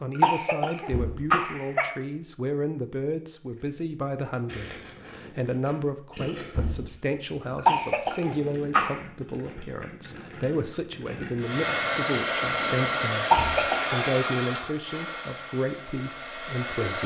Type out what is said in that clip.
On either side there were beautiful old trees wherein the birds were busy by the hundred, and a number of quaint but substantial houses of singularly comfortable appearance. They were situated in the midst of orchards and gardens, and gave me an impression of great peace and plenty.